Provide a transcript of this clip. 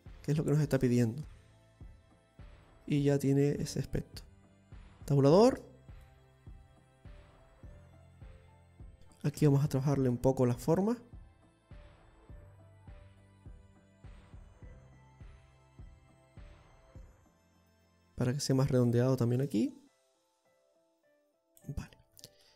que es lo que nos está pidiendo. Y ya tiene ese aspecto. Tabulador. Aquí vamos a trabajarle un poco la forma. Para que sea más redondeado también aquí. Vale.